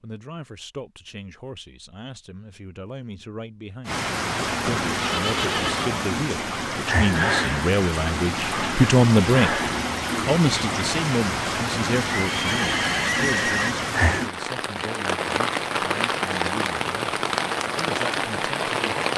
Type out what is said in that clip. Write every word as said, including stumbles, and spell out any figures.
When the driver stopped to change horses, I asked him if he would allow me to ride behind. He wanted to skid the wheel, which means, in railway language, put on the brake. Almost at the same moment, Missus Airport knew.